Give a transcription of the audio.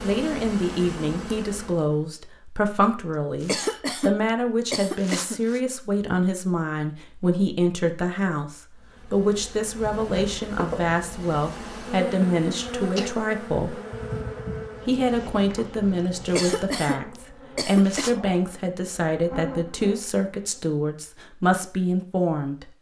Later in the evening, he disclosed, perfunctorily, the matter which had been a serious weight on his mind when he entered the house, but which this revelation of vast wealth had diminished to a trifle. He had acquainted the minister with the facts, and Mr. Banks had decided that the 2 circuit stewards must be informed.